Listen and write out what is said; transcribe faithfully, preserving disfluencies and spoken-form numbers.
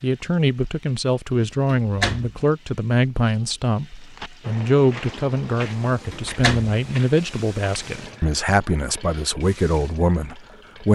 The attorney betook himself to his drawing room, the clerk to the Magpie and Stump, and Job to Covent Garden Market to spend the night in a vegetable basket. His happiness by this wicked old woman